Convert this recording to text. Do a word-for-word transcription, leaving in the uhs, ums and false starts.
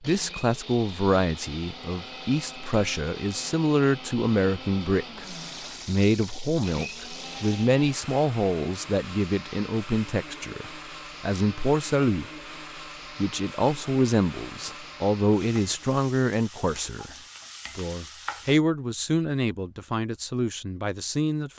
This classical variety of East Prussia is similar to American brick, made of whole milk with many small holes that give it an open texture, as in Port-Salut, which it also resembles, although it is stronger and coarser. Hayward was soon enabled to find its solution by the scene that